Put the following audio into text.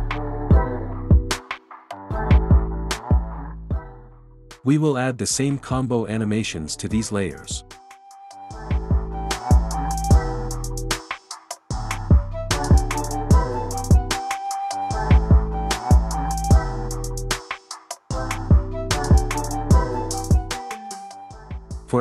We will add the same combo animations to these layers.